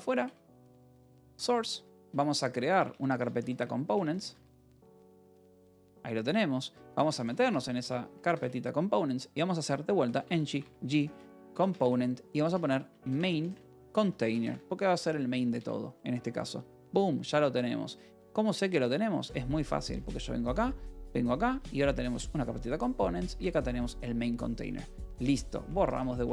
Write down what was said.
fuera, source, vamos a crear una carpetita components. Ahí lo tenemos. Vamos a meternos en esa carpetita components y vamos a hacer de vuelta ng component y vamos a poner main container, porque va a ser el main de todo en este caso. Boom, ya lo tenemos. ¿Cómo sé que lo tenemos? Es muy fácil, porque yo vengo acá y ahora tenemos una carpetita components y acá tenemos el main container. Listo, borramos de vuelta.